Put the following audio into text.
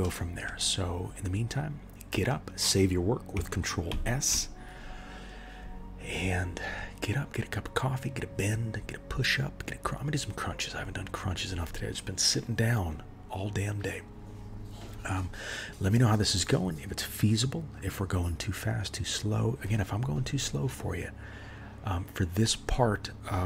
go from there. So in the meantime, get up, save your work with Control S, and get up, get a cup of coffee, get a bend, get a push-up, I'm gonna do some crunches. I haven't done crunches enough today. I've just been sitting down all damn day. Let me know how this is going, if it's feasible, if we're going too fast, too slow. Again, if I'm going too slow for you, for this part